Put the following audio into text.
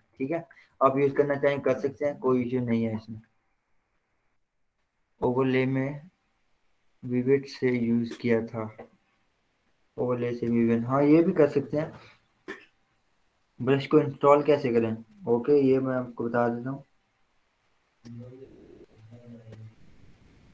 ठीक है, आप यूज करना चाहें कर सकते हैं, कोई इश्यू नहीं है इसमें। ओवरले में विविड से यूज किया था, ओवरले से विविड, हाँ ये भी कर सकते हैं। ब्रश को इंस्टॉल कैसे करें, ओके ये मैं आपको बता देता हूँ।